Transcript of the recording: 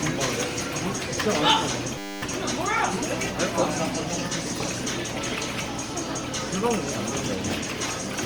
(no speech)